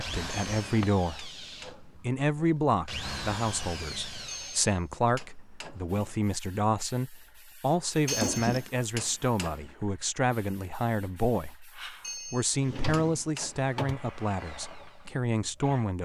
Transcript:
at every door. In every block, the householders, Sam Clark, the wealthy Mr. Dawson, all save asthmatic Ezra Stowbody, who extravagantly hired a boy, were seen perilously staggering up ladders, carrying storm windows